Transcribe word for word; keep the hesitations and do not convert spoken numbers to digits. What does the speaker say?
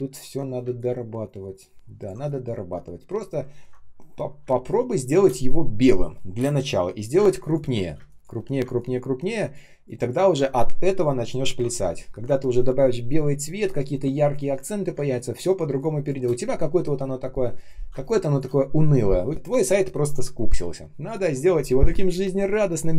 Тут все надо дорабатывать. Да, надо дорабатывать. Просто попробуй сделать его белым для начала. И сделать крупнее. Крупнее, крупнее, крупнее. И тогда уже от этого начнешь плясать. Когда ты уже добавишь белый цвет, какие-то яркие акценты появятся, все по-другому переделай. У тебя какое-то вот оно такое, какое-то оно такое унылое. Твой сайт просто скуксился. Надо сделать его таким жизнерадостным,